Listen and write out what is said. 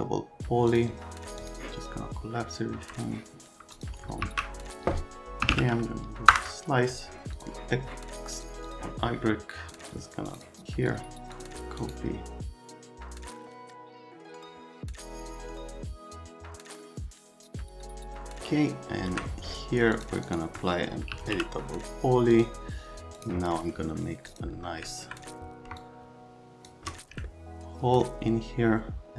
double poly. Just gonna collapse everything from here. I'm gonna do slice X, Y, just gonna here copy okay, and here we're gonna apply an editable poly. Now I'm gonna make a nice hole in here